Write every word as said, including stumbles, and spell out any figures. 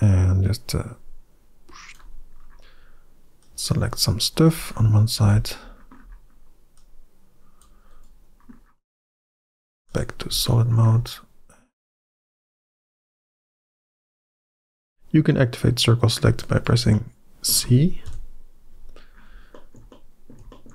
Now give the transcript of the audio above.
and just uh, select some stuff on one side. Back to solid mode. You can activate circle select by pressing C.